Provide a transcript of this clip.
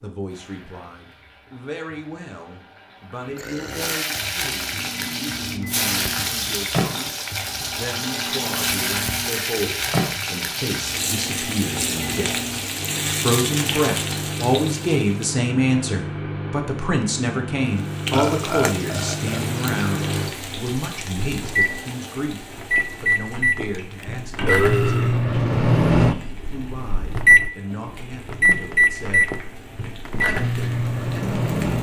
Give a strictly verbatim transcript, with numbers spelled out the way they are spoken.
The voice replied, "Very well, but if you're very keen to then you require to latch their balls, and the face disappears in the depth." Frozen Breath always gave the same answer, but the prince never came. All the courtiers standing around were much amazed at the king's grief, but no one dared to ask him what his name. He flew by, and knocking at the window, it said,